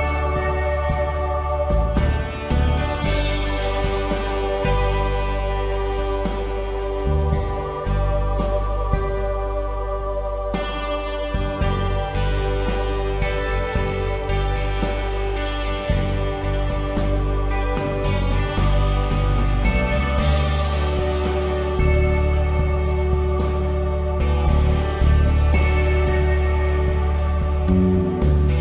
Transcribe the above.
(no speech)